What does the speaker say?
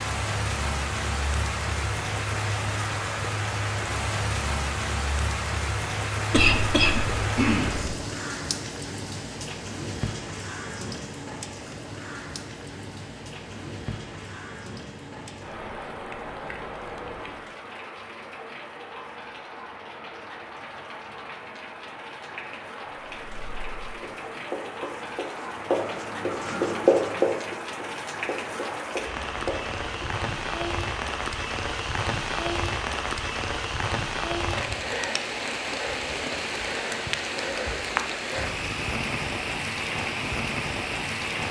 (no speech)